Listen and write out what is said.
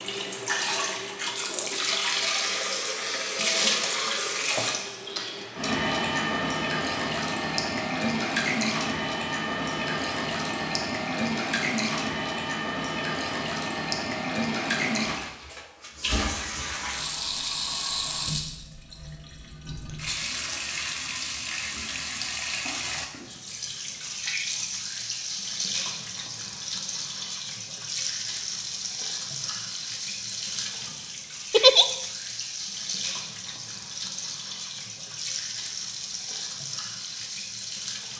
(no speech)